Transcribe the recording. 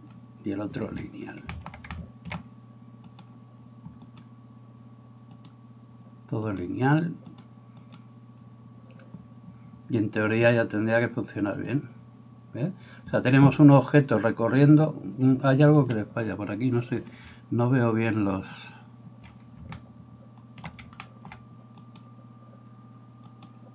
y el otro lineal. Todo lineal. Y en teoría ya tendría que funcionar bien. ¿Ves? O sea, tenemos un objeto recorriendo. Hay algo que les falla por aquí, no sé. No veo bien los...